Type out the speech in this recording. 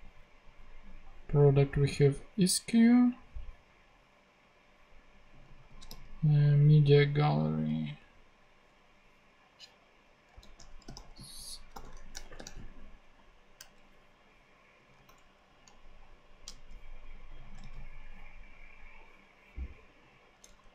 Product we have Ischio. Media gallery.